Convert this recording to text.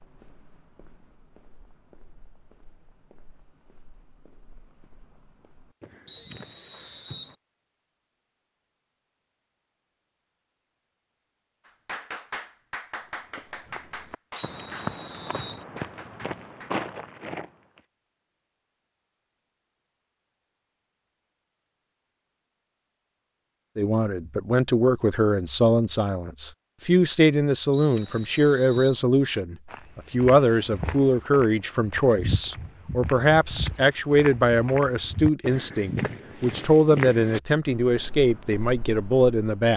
They wanted, but went to work with her in sullen silence. Few stayed in the saloon from sheer irresolution, a few others of cooler courage from choice, or perhaps actuated by a more astute instinct, which told them that in attempting to escape they might get a bullet in the back.